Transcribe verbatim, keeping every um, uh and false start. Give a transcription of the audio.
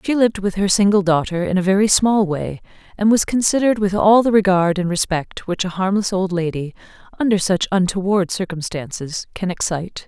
She lived with her single daughter in a very small way, and was considered with all the regard and respect which a harmless old lady, under such untoward circumstances, can excite.